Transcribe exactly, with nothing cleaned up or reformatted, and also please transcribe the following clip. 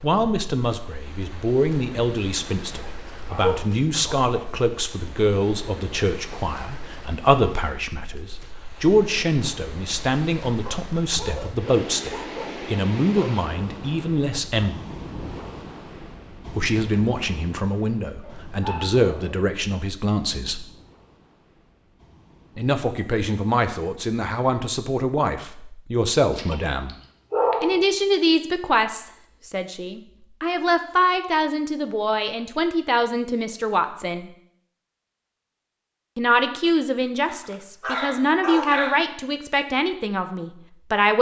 While Mister Musgrave is boring the elderly spinster about new scarlet cloaks for the girls of the church choir and other parish matters, George Shenstone is standing on the topmost step of the boat stair, in a mood of mind even less eminent, for she has been watching him from a window, and observed the direction of his glances. Enough occupation for my thoughts in the how I'm to support a wife. Yourself, madame. In addition to these bequests, said she, I have left five thousand to the boy and twenty thousand to Mister Watson. I cannot accuse of injustice, because none of you had a right to expect anything of me, but I will